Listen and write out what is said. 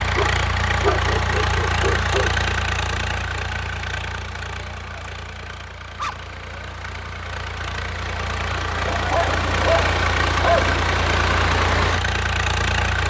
(no speech)